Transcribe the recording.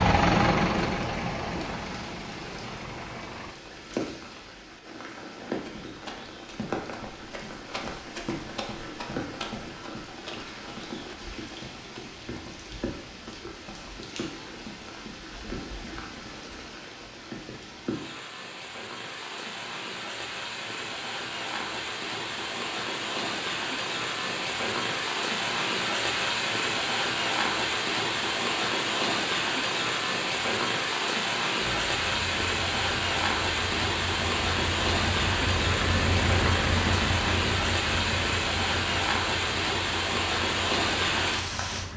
(no speech)